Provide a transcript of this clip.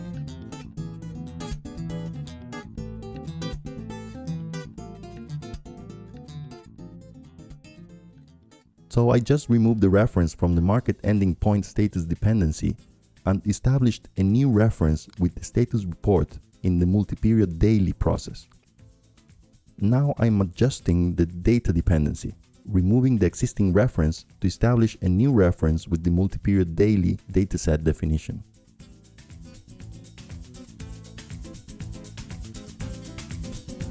So I just removed the reference from the market ending point status dependency and established a new reference with the status report in the multi-period daily process. Now I'm adjusting the data dependency, removing the existing reference to establish a new reference with the multi-period daily dataset definition.